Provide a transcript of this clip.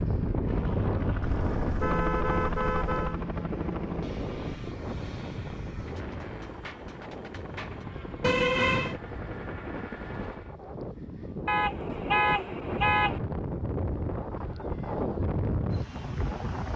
(no speech)